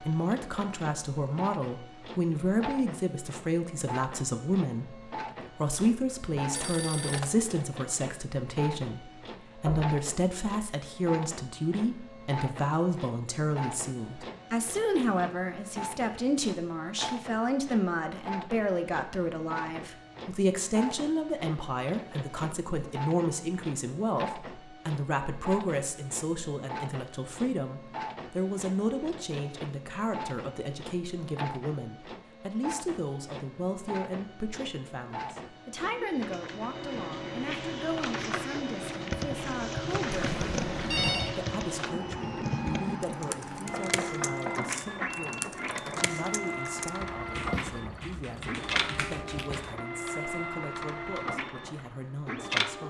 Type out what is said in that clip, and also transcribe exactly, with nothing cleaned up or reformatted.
In marked contrast to her model, who invariably exhibits the frailties and lapses of women, Hroswithr's plays turn on the resistance of her sex to temptation, and on their steadfast adherence to duty and to vows voluntarily assumed. As soon, however, as he stepped into the marsh, he fell into the mud and barely got through it alive. With the extension of the empire and the consequent enormous increase in wealth, and the rapid progress in social and intellectual freedom, there was a notable change in the character of the education given to women, at least to those of the wealthier and patrician families. The tiger and the goat walked along, and after going for some distance, they saw a cobra. The abbess Gertrude believed that her enthusiasm for knowledge was so great that she not only inspired others with the same enthusiasm, but that she was an incessant collector of books which she had her nuns transfer.